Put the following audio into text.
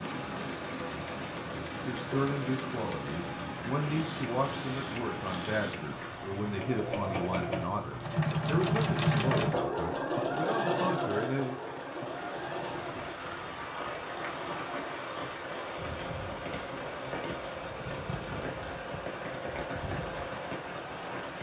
To sterling good quality, one needs to watch them at work on badger or when they hit upon the line of an otter. There is nothing slow about them, but on the contrary,